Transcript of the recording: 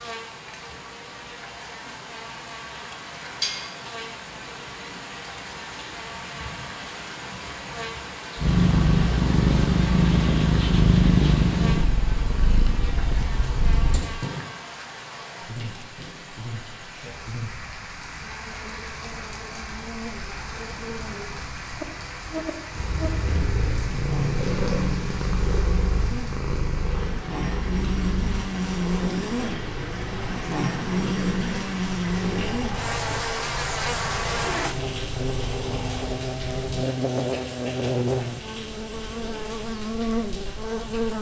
(no speech)